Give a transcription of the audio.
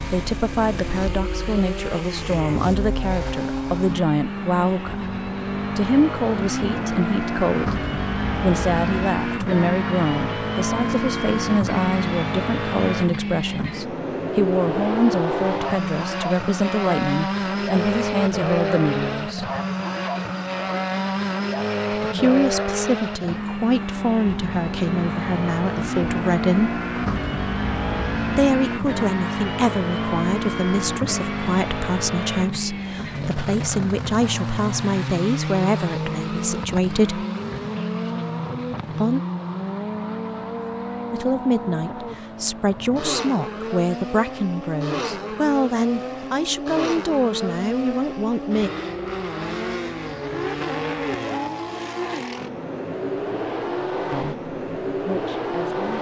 They typified the paradoxical nature of the storm under the character of the giant Waohka. To him cold was heat, and heat cold. When sad he laughed, when merry groaned. The sides of his face and his eyes were of different colours and expressions. He wore horns or a forked head dress to represent the lightning, and with his hands he hurled the meteors. A curious passivity quite foreign to her came over her now at the thought of Reddin. They are equal to anything ever required of the mistress of a quiet parsonage house, the place in which I shall pass my days wherever it may be situated. On little of midnight, spread your smock where the bracken grows. Well then, I shall go indoors now, you won't want me. Which, as I